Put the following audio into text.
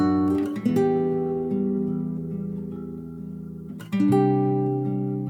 (no speech)